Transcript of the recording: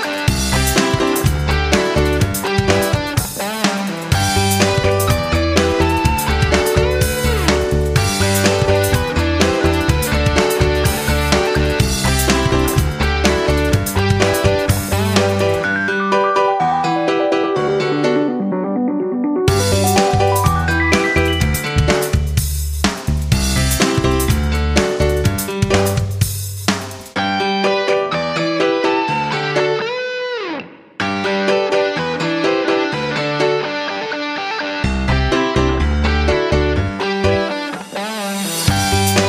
(no speech)